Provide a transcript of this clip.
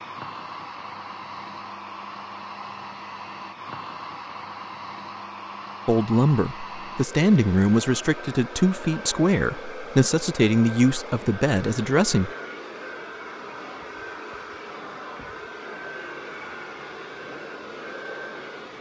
Old lumber. The standing room was restricted to 2 feet square, necessitating the use of the bed as a dressing.